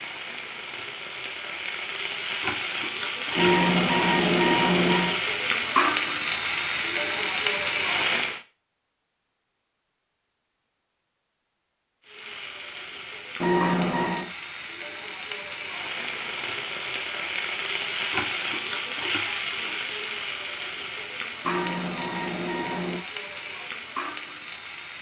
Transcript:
(no speech)